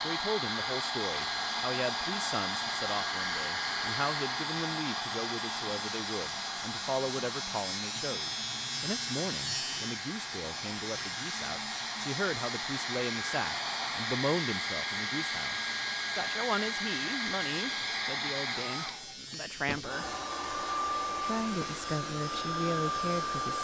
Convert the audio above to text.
So he told him the whole story, how he had 3 sons who set off one day, and how he had given them leave to go whithersoever they would, and to follow whatever calling they chose. The next morning, when the goose girl came to let the geese out, she heard how the priest lay in the sack, and bemoaned himself in the goose house. "Such a one as he, money," said the old dame, "the tramper." Trying to discover if she really cared for the